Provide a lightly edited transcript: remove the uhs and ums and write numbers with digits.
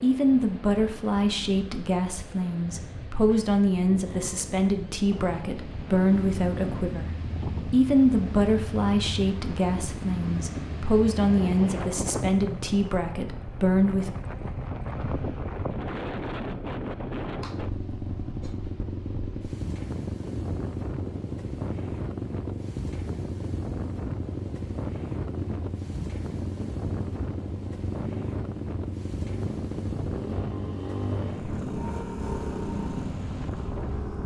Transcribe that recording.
Even the butterfly-shaped gas flames posed on the ends of the suspended T-bracket burned without a quiver. Even the butterfly-shaped gas flames posed on the ends of the suspended T-bracket burned with...